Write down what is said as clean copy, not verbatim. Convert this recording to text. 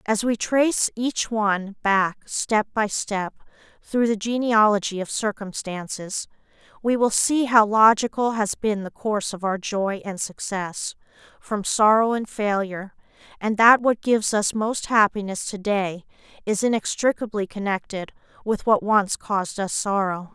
As we trace each one back step by step through the genealogy of circumstances, we will see how logical has been the course of our joy and success, from sorrow and failure, and that what gives us most happiness today is inextricably connected with what once caused us sorrow.